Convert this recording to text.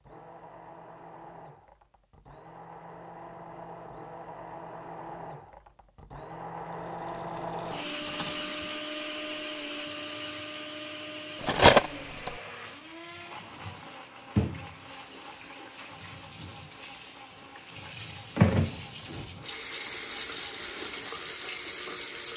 (no speech)